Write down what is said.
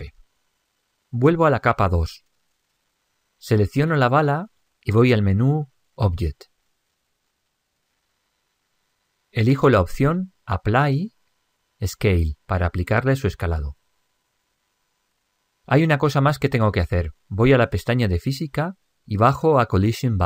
Vuelvo a la capa 2. Selecciono la bala y voy al menú Object. Elijo la opción Apply Scale para aplicarle su escalado. Hay una cosa más que tengo que hacer. Voy a la pestaña de física y bajo a Collision